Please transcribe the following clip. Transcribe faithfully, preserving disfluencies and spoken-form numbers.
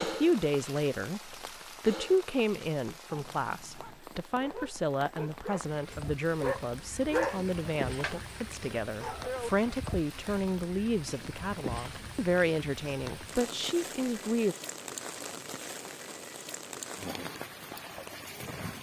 A few days later, the two came in from class to find Priscilla and the president of the German club sitting on the divan with their heads together, frantically turning the leaves of the catalog. Very entertaining, but she is weird.